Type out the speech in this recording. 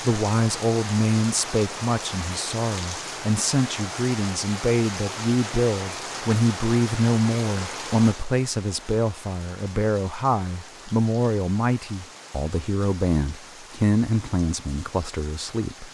The wise old man spake much in his sorrow, and sent you greetings, and bade that ye build, when he breathed no more, on the place of his balefire a barrow high, memorial mighty. All the hero band, kin and clansmen cluster asleep.